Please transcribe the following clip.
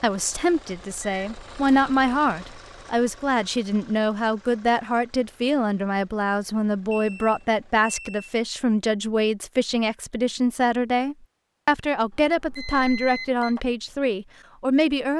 I was tempted to say, why not my heart? I was glad she didn't know how good that heart did feel under my blouse when the boy brought that basket of fish from Judge Wade's fishing expedition Saturday. After, I'll get up at the time directed on page 3, or maybe early.